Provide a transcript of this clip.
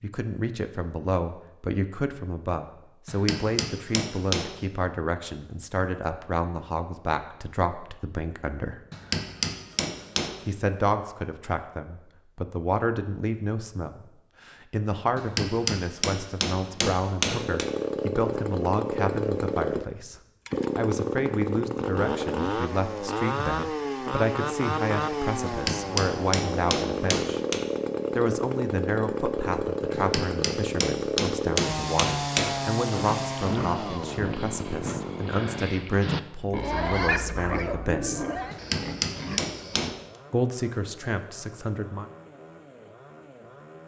You couldn't reach it from below, but you could from above, so we blazed the trees below to keep our direction and started up round the hog's back to drop to the bank under. He said dogs could have tracked them, but the water didn't leave no smell. In the heart of the wilderness west of Melts Brown and Hooker, he built him a log cabin with a fireplace. I was afraid we'd lose the direction if we left the stream there, but I could see high up the precipice where it widened out in a bench. There was only the narrow footpath of the trapper and the fisherman close down to the water, and when the rocks broke off in sheer precipice, an unsteady bridge of poles and willows spanned the abyss. Gold seekers tramped 600 miles.